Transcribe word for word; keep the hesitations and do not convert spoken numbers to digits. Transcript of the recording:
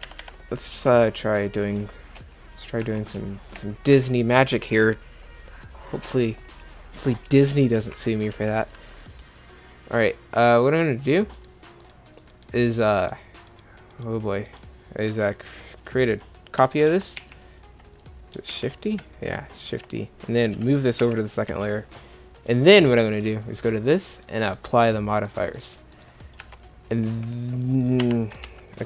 Let's uh, try doing. Let's try doing some some Disney magic here. Hopefully, hopefully Disney doesn't sue me for that. All right. Uh, what I'm gonna do is uh, oh boy, is uh, create a copy of this. Is it Shifty? Yeah, Shifty, and then move this over to the second layer. And then what I'm gonna do is go to this and apply the modifiers. And